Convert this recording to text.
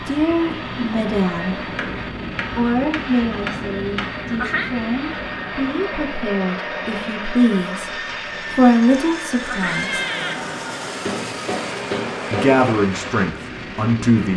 Dear Madame, or may I say, dear friend, be prepared, if you please, for a little surprise. Gathering strength unto the